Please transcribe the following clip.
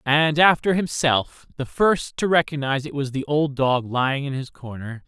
and after himself, the first to recognize it was the old dog lying in his corner,